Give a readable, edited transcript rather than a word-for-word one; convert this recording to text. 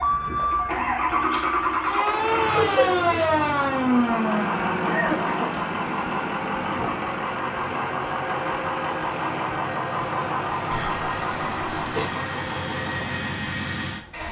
(no speech)